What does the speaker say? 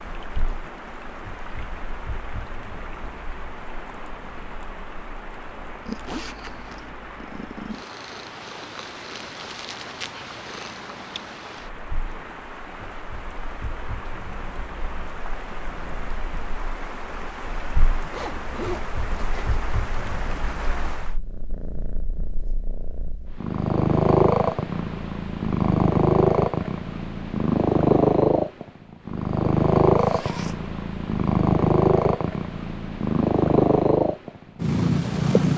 (no speech)